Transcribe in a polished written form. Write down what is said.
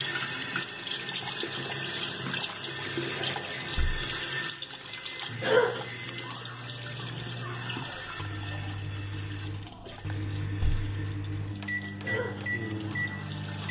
(no speech)